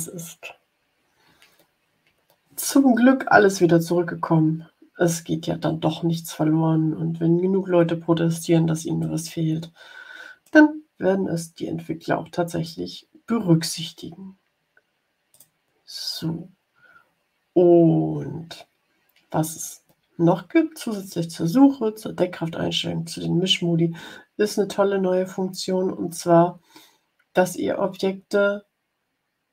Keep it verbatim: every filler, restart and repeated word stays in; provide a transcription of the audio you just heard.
ist. Zum Glück alles wieder zurückgekommen. Es geht ja dann doch nichts verloren und wenn genug Leute protestieren, dass ihnen was fehlt, dann werden es die Entwickler auch tatsächlich berücksichtigen. So. Und was es noch gibt, zusätzlich zur Suche, zur Deckkrafteinstellung, zu den Mischmodi, ist eine tolle neue Funktion, und zwar, dass ihr Objekte